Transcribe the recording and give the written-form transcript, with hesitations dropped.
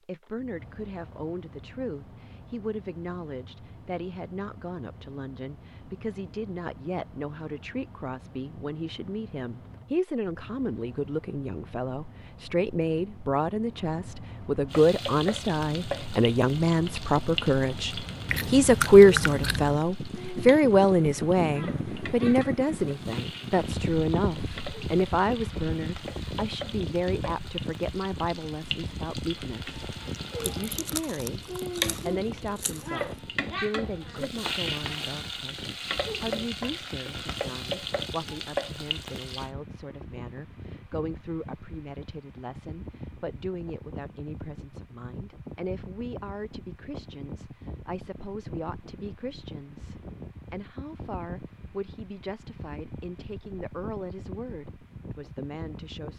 If Bernard could have owned the truth, he would have acknowledged that he had not gone up to London, because he did not yet know how to treat Crosbie when he should meet him. He's an uncommonly good-looking young fellow, straight-made, broad in the chest, with a good, honest eye, and a young man's proper courage. He's a queer sort of fellow, very well in his way, but he never does anything. That's true enough. And if I was Bernard, I should be very apt to forget my Bible lessons about meekness. If you should marry, and then he stopped himself, feeling that he could not go on in God's presence. How do you do, sir? Said Johnny, walking up to him in a wild sort of manner, going through a premeditated lesson, but doing it without any presence of mind. And if we are to be Christians, I suppose we ought to be Christians. And how far would he be justified in taking the Earl at his word? Was the man to show